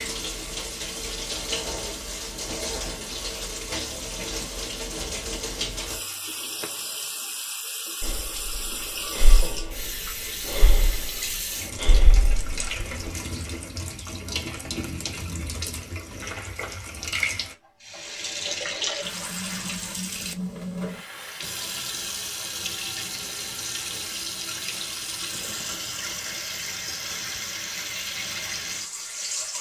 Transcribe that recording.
(no speech)